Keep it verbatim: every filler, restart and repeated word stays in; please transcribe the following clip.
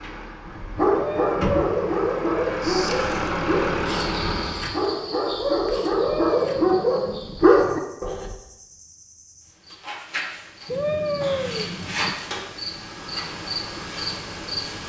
(no speech)